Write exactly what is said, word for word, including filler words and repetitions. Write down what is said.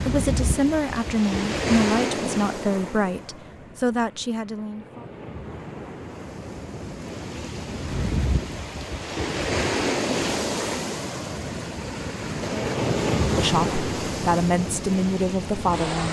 It was a December afternoon, and the light was not very bright, so that she had to lean forward. The shop, that immense diminutive of the fatherland,